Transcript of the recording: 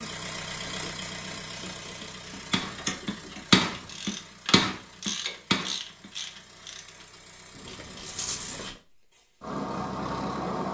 (no speech)